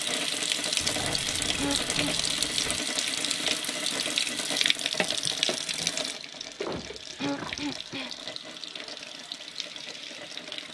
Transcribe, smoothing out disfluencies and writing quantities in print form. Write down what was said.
(no speech)